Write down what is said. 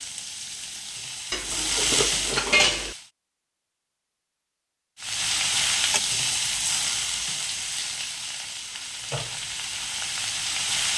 (no speech)